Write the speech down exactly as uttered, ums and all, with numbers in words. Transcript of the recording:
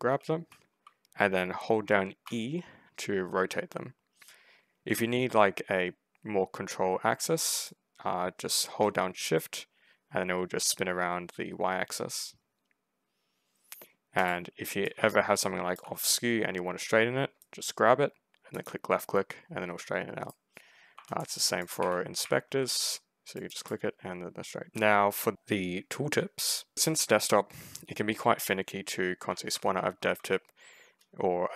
grab them, and then hold down E to rotate them. If you need like a more control axis, uh, just hold down Shift, and then it will just spin around the Y-axis. And if you ever have something like off skew and you want to straighten it, just grab it, and then click left click, and then it'll straighten it out. Uh, it's the same for inspectors. So you just click it and then they're straight. Now for the tooltips, since desktop, it can be quite finicky to constantly spawn out of DevTip or